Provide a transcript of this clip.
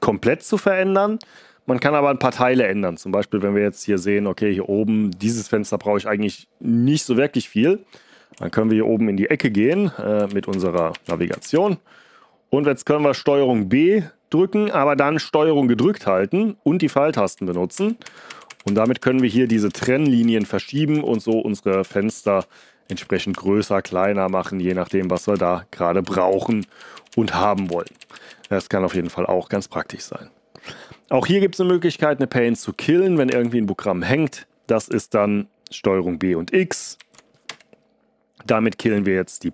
komplett zu verändern. Man kann aber ein paar Teile ändern. Zum Beispiel, wenn wir jetzt hier sehen, okay, hier oben, dieses Fenster brauche ich eigentlich nicht so wirklich viel. Dann können wir hier oben in die Ecke gehen mit unserer Navigation. Und jetzt können wir STRG B drücken, aber dann STRG gedrückt halten und die Pfeiltasten benutzen. Und damit können wir hier diese Trennlinien verschieben und so unsere Fenster entsprechend größer, kleiner machen, je nachdem, was wir da gerade brauchen und haben wollen. Das kann auf jeden Fall auch ganz praktisch sein. Auch hier gibt es eine Möglichkeit, eine Pane zu killen, wenn irgendwie ein Programm hängt. Das ist dann STRG B und X. Damit killen wir jetzt die